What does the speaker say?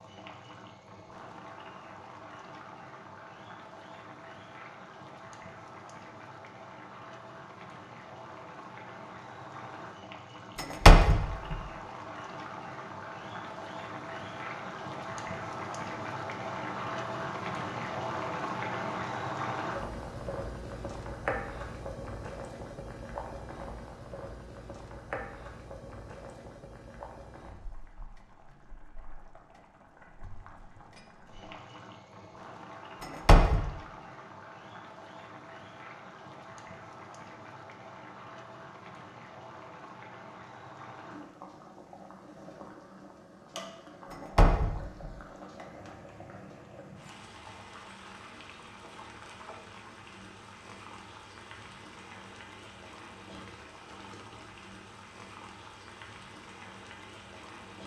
(no speech)